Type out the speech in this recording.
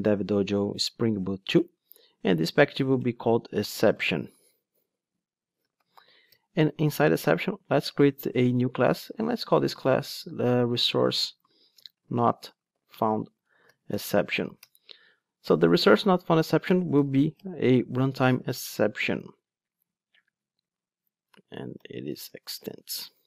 DevDojo Spring Boot 2, and this package will be called exception. And inside exception, let's create a new class, and let's call this class resource not found exception. So the resource not found exception will be a runtime exception, and it is extents.